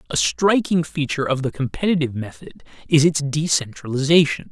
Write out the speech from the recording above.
A striking feature of the competitive method is its decentralization.